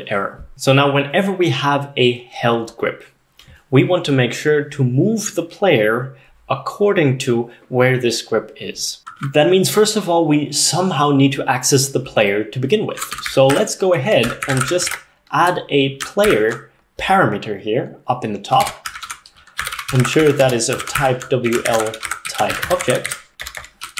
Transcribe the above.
error. So now whenever we have a held grip, we want to make sure to move the player according to where this grip is. That means, first of all, we somehow need to access the player to begin with. So let's go ahead and just add a player parameter here up in the top. Ensure that is of type WL type object.